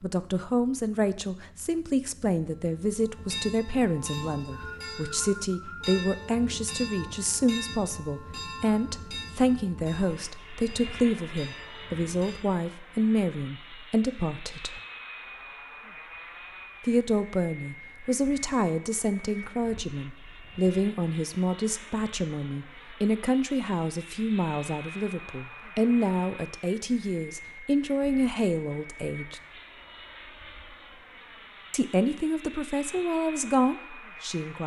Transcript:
But Dr. Holmes and Rachel simply explained that their visit was to their parents in London, which city they were anxious to reach as soon as possible, and, thanking their host, they took leave of him, of his old wife and Marion, and departed. Theodore Burney was a retired dissenting clergyman, living on his modest patrimony in a country house a few miles out of Liverpool, and now at 80 years enjoying a hale old age. "See anything of the professor while I was gone?" she inquired.